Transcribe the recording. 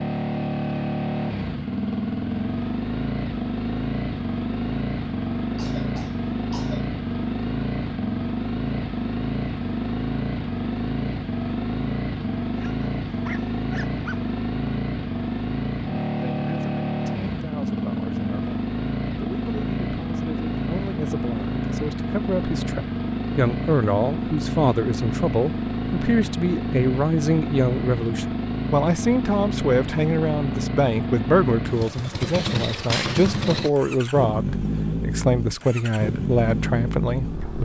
Van has about $10,000 in our home, but we believe he deposited it only as a blind, so as to cover up his tracks. Young Erdal, whose father is in trouble, appears to be a rising young revolutionary. Well, I seen Tom Swift hanging around this bank with burglar tools in his possession last night, just before it was robbed, exclaimed the squinty-eyed lad triumphantly.